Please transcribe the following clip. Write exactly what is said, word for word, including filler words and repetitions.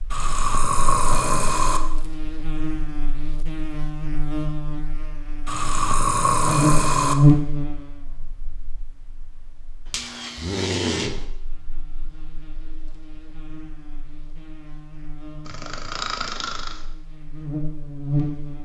(no speech)